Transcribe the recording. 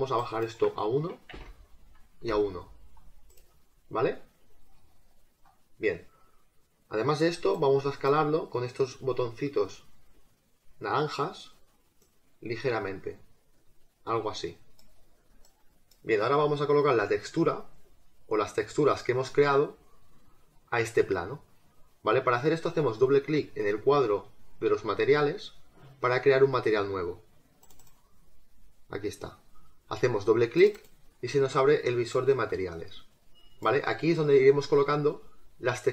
Vamos a bajar esto a 1 y a 1. ¿Vale? Bien. Además de esto, vamos a escalarlo con estos botoncitos naranjas ligeramente. Algo así. Bien, ahora vamos a colocar la textura o las texturas que hemos creado a este plano. ¿Vale? Para hacer esto hacemos doble clic en el cuadro de los materiales para crear un material nuevo. Aquí está. Hacemos doble clic y se nos abre el visor de materiales. ¿Vale? Aquí es donde iremos colocando las texturas